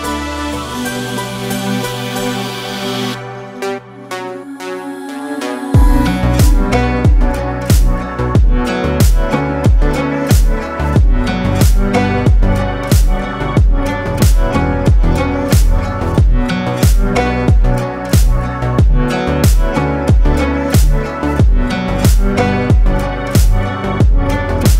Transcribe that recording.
(no speech)